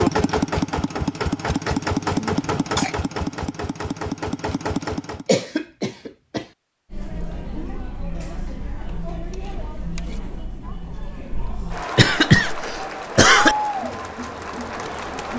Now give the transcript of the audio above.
(no speech)